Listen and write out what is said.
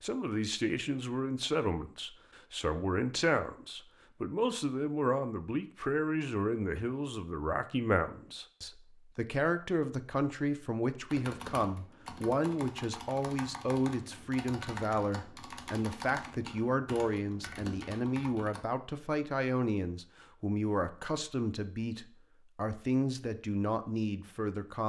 Some of these stations were in settlements, some were in towns, but most of them were on the bleak prairies or in the hills of the Rocky Mountains. The character of the country from which we have come, one which has always owed its freedom to valor, and the fact that you are Dorians, and the enemy you are about to fight Ionians, whom you are accustomed to beat, are things that do not need further comment.